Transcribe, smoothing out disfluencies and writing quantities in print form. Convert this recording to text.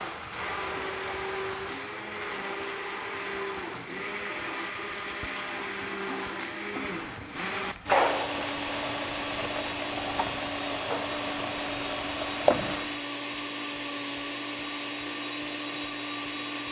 (no speech)